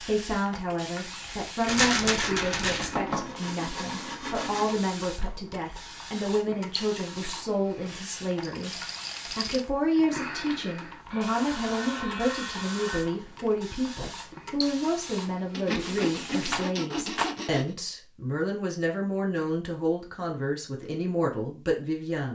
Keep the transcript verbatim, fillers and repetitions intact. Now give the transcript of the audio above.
They found, however, that from that nursery they could expect nothing, for all the men were put to death, and the women and children were sold into slavery. After four years of teaching, Mohammed had only converted to the new belief forty people, who were mostly men of low degree, or slaves. And Merlin was never more known to hold converse with any mortal but Viviane.